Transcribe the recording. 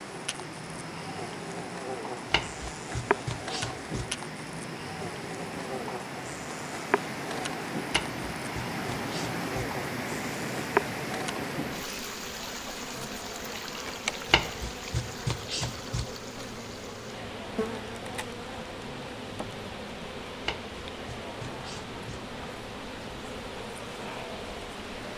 (no speech)